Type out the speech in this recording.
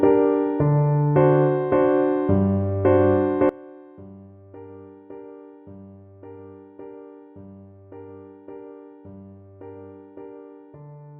(no speech)